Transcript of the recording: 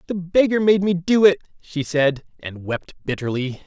The beggar made me do it, she said, and wept bitterly.